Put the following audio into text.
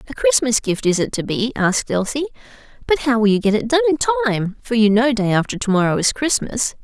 "A Christmas gift is it to be?" asked Elsie. "But how will you get it done in time? For you know day after tomorrow is Christmas."